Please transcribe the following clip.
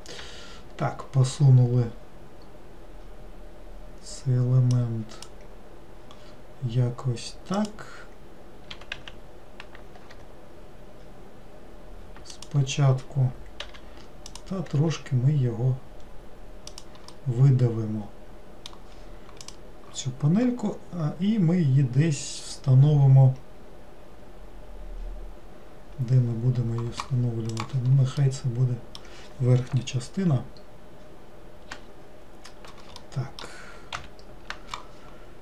Так, посунули цей елемент якось так. Спочатку, та трошки ми його видавимо, цю панельку, і ми її десь встановимо. Де ми будемо її встановлювати? Ну, нехай це буде верхня частина. Так.